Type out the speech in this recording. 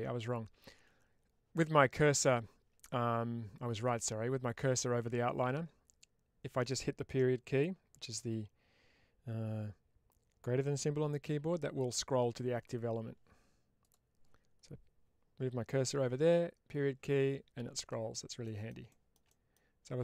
I was wrong. With my cursor, I was right, sorry. With my cursor over the outliner, if I just hit the period key, which is the greater than symbol on the keyboard, that will scroll to the active element. So move my cursor over there, period key, and it scrolls. That's really handy.